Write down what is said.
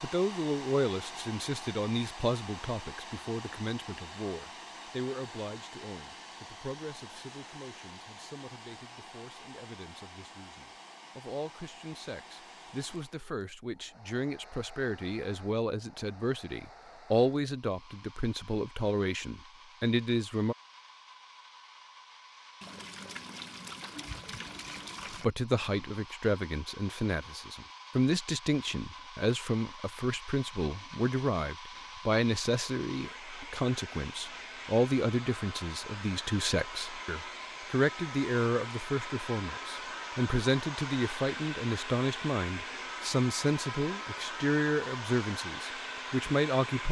But though the Royalists insisted on these plausible topics before the commencement of war, they were obliged to own that the progress of civil commotions had somewhat abated the force and evidence of this reason. Of all Christian sects, this was the first which, during its prosperity as well as its adversity, always adopted the principle of toleration, and it is remarkable. But to the height of extravagance and fanaticism. From this distinction, as from a first principle, were derived, by a necessary consequence, all the other differences of these two sects, corrected the error of the first reformers, and presented to the affrighted and astonished mind some sensible exterior observances, which might occupy